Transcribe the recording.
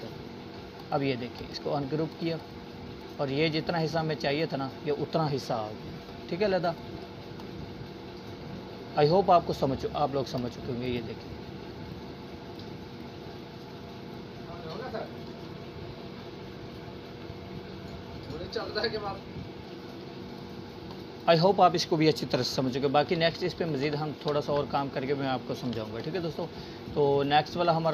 अब ये देखिए, इसको अनग्रुप किया और ये जितना हिस्सा हमें चाहिए था ना, ये उतना हिस्सा आ गया। ठीक है लदा, आई होप आप लोग समझ चुके होंगे। ये देखिए, आई होप आप इसको भी अच्छी तरह से समझोगे। बाकी नेक्स्ट इस पे मज़ीद हम थोड़ा सा और काम करके मैं आपको समझाऊंगा। ठीक है दोस्तों, तो नेक्स्ट वाला हमारा